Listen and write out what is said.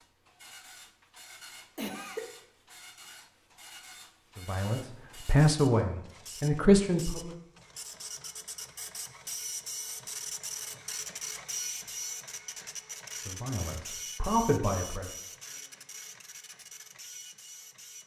The violence pass away, and the Christian public the violent profit by oppression.